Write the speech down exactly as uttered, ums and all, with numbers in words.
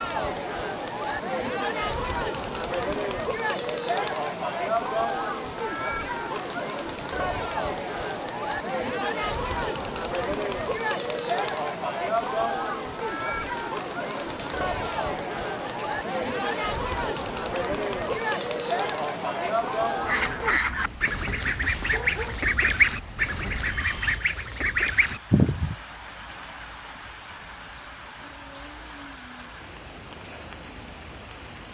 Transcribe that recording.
(no speech)